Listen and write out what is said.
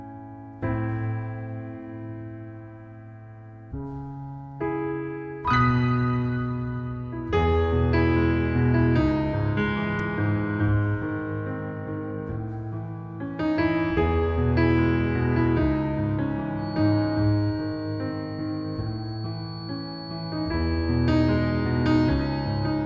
(no speech)